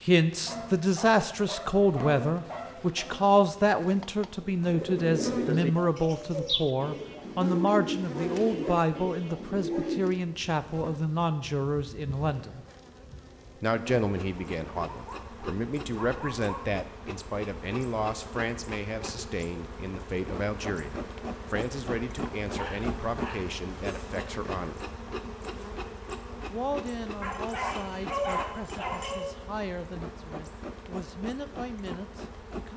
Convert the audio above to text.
Hence the disastrous cold weather, which caused that winter to be noted as memorable to the poor, on the margin of the old Bible in the Presbyterian chapel of the Nonjurors in London. Now, gentlemen, he began hotly, permit me to represent that, in spite of any loss France may have sustained in the fate of Algeria, France is ready to answer any provocation that affects her honor. Walled in on all sides by precipices higher than its width, was minute by minute